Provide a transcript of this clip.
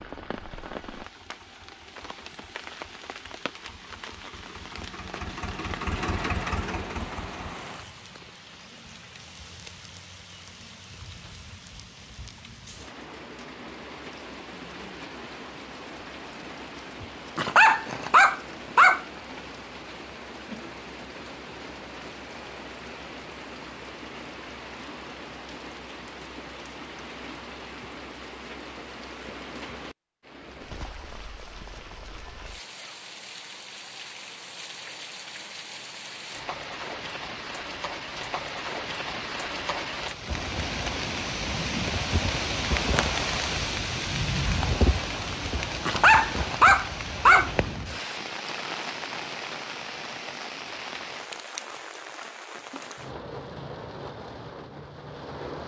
(no speech)